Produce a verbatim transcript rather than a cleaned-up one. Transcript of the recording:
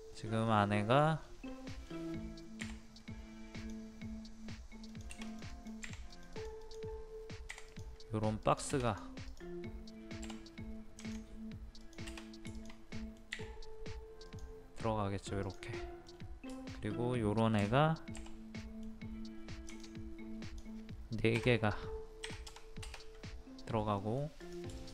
지금 아내가 요런 박스가 들어가겠죠. 이렇게. 그리고 요런 애가 네 개가 들어가고,